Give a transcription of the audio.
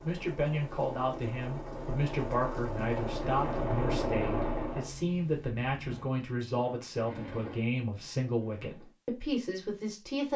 Mr. Benyon called out to him, but Mr. Barker neither stopped nor stayed. It seemed that the match was going to resolve itself into a game of single wicket. "Pieces with his teeth